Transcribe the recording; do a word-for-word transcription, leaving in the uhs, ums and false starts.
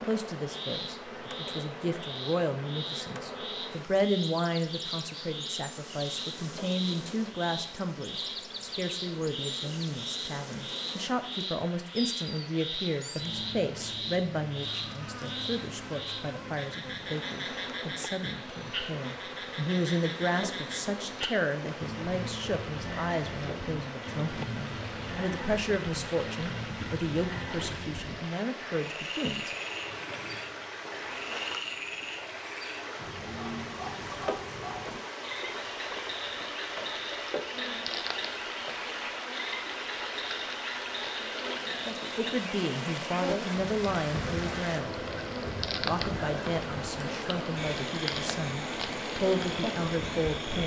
Close to this vase, which was a gift of royal munificence, the bread and wine of the consecrated sacrifice were contained in two glass tumblers, scarcely worthy of the meanest tavern. The shopkeeper almost instantly reappeared, but his face, red by nature and still further scorched by the fires of the bakery, had suddenly turned pale, and he was in the grasp of such terror that his legs shook and his eyes were like those of a drunken man. Under the pressure of misfortune, or the yoke of persecution, a man of courage begins. That sacred being whose body can never lie in holy ground, rotted by dampness and shrunken by the heat of the sun, cold with the outer cold pain